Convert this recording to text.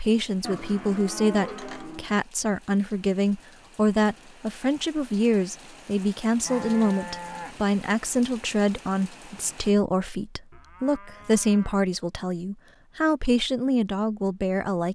patience with people who say that cats are unforgiving or that a friendship of years may be cancelled in a moment by an accidental tread on its tail or feet. Look, the same parties will tell you how patiently a dog will bear a like